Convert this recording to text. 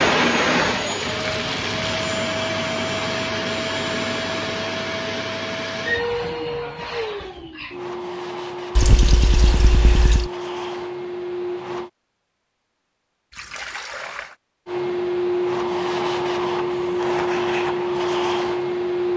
(no speech)